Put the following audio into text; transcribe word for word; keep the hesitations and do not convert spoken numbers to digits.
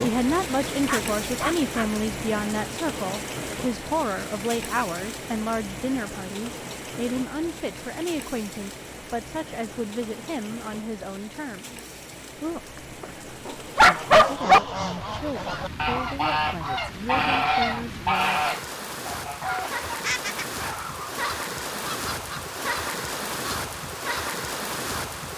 He had not much intercourse with any families beyond that circle. His horror of late hours and large dinner parties made him unfit for any acquaintance but such as would visit him on his own terms. Look.